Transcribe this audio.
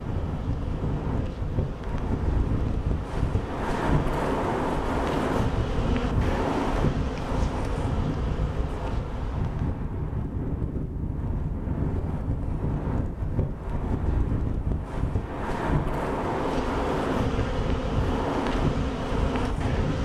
(no speech)